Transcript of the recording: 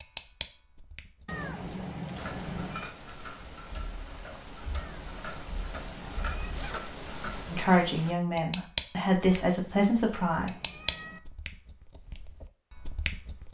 Encouraging young men. I had this as a pleasant surprise.